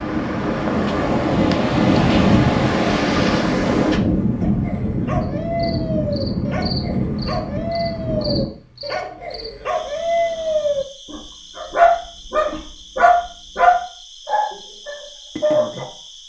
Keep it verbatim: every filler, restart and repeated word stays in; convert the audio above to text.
(no speech)